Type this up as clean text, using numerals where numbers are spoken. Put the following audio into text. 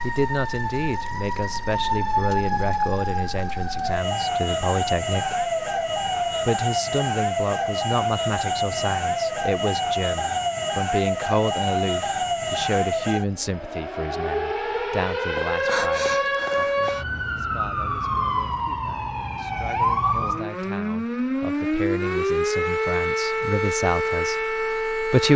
He did not indeed make a specially brilliant record in his entrance exams to the Polytechnic, but his stumbling block was not mathematics or science, it was German. From being cold and aloof, he showed a human sympathy for his men, down to the last fight. His father was Lord Cooper in the straggling hillside town of the Pyrenees in southern France, Rivesaltas. But he